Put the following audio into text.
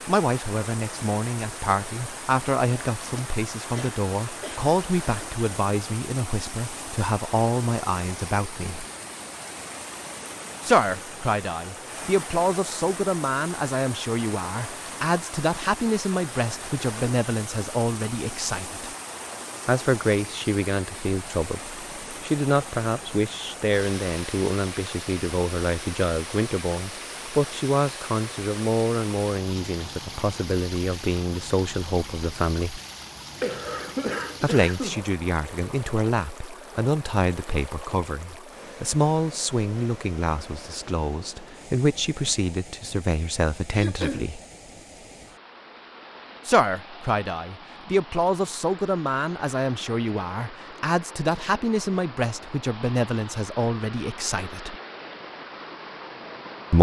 My wife, however, next morning at party, after I had got some paces from the door, called me back to advise me in a whisper to have all my eyes about me. "Sir," cried I, "the applause of so good a man, as I am sure you are, adds to that happiness in my breast which your benevolence has already excited." As for Grace, she began to feel troubled. She did not perhaps wish there and then to unambitiously devote her life to Giles Winterbourne, but she was conscious of more and more uneasiness at the possibility of being the social hope of the family. At length she drew the article into her lap and untied the paper covering. A small swing looking-glass was disclosed, in which she proceeded to survey herself attentively. "Sir," cried I, "the applause of so good a man, as I am sure you are, adds to that happiness in my breast which your benevolence has already excited."